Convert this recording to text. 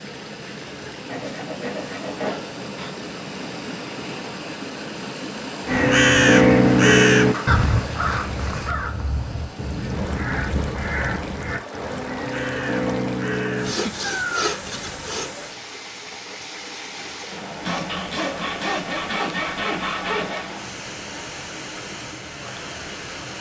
(no speech)